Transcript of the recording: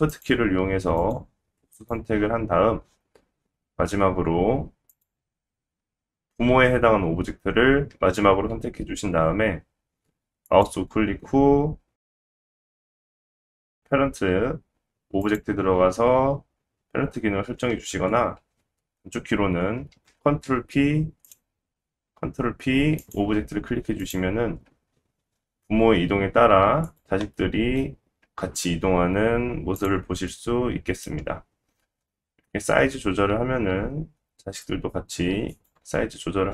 Shift 키를 이용해서 복수 선택을 한 다음 마지막으로 부모에 해당하는 오브젝트를 마지막으로 선택해 주신 다음에 마우스 우클릭 후 페런트 오브젝트 들어가서 페런트 기능을 설정해 주시거나 왼쪽 키로는 컨트롤 P 오브젝트를 클릭해 주시면은 부모의 이동에 따라 자식들이 같이 이동하는 모습을 보실 수 있겠습니다. 사이즈 조절을 하면은 자식들도 같이 사이즈 조절을